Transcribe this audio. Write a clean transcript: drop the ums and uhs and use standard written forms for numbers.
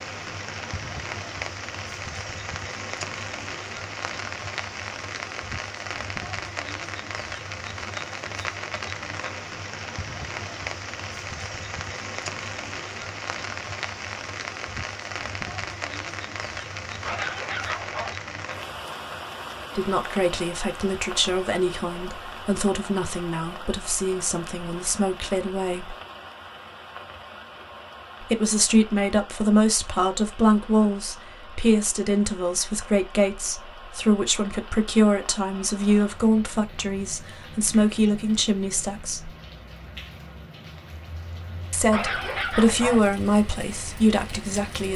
Did not greatly affect literature of any kind, and thought of nothing now but of seeing something when the smoke cleared away. It was a street made up for the most part of blank walls, pierced at intervals with great gates, through which one could procure at times a view of gaunt factories and smoky-looking chimney stacks. Said, but if you were in my place, you'd act exactly